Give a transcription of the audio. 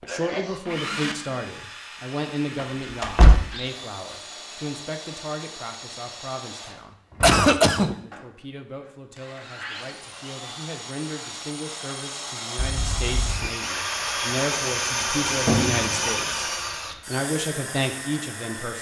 Shortly before the fleet started, I went in the government yacht, Mayflower, to inspect the target practice off Provincetown. The torpedo boat flotilla has the right to feel that he has rendered distinguished service to the United States Navy, and therefore to the people of the United States. And I wish I could thank each of them personally.